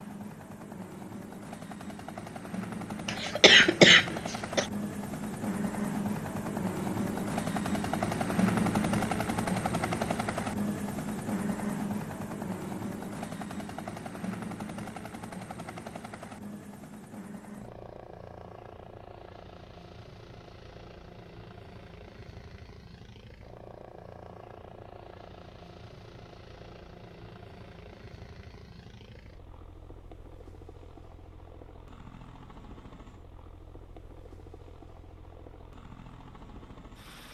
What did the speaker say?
(no speech)